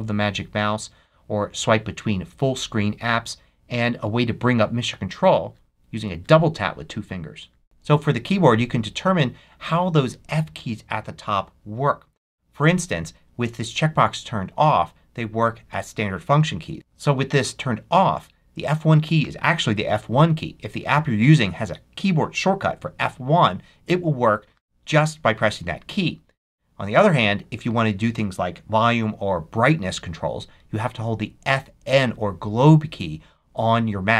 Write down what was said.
the magic mouse or swipe between full screen apps, and a way to bring up Mission Control using a double tap with 2 fingers. So for the keyboard you can determine how those F keys at the top work. For instance, with this checkbox turned off they work as standard function keys. So with this turned off the F1 key is actually the F1 key. If the app you're using has a keyboard shortcut for F1 it will work just by pressing that key. On the other hand, if you want to do things like volume or brightness controls you have to hold the FN or globe key on your Mac.